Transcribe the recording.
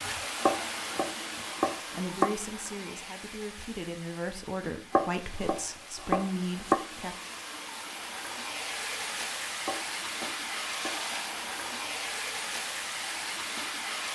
And the wearisome series had to be repeated in reverse order. White Pits, Spring Mead,